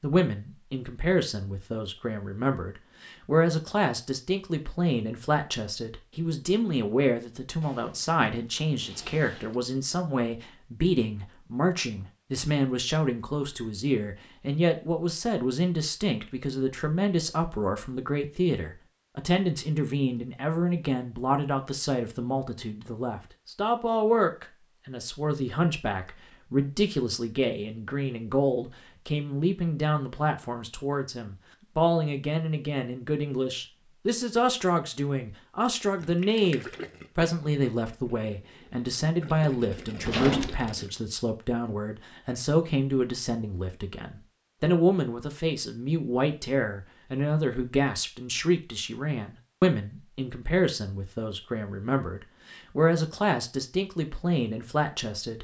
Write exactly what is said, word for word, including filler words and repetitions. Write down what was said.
The women, in comparison with those Graham remembered, were as a class distinctly plain and flat chested. He was dimly aware that the tumult outside had changed its character, was in some way beating, marching. This man was shouting close to his ear, and yet what was said was indistinct because of the tremendous uproar from the great theatre. Attendants intervened and ever and again blotted out the sight of the multitude to the left. "Stop all work!" And a swarthy hunchback, ridiculously gay in green and gold, came leaping down the platforms towards him, bawling again and again in good English, "This is Ostrog's doing! Ostrog the knave!" Presently they left the way, and descended by a lift and traversed a passage that sloped downward, and so came to a descending lift again. Then a woman with a face of mute white terror, and another who gasped and shrieked as she ran. Women, in comparison with those Graham remembered, were as a class distinctly plain and flat chested.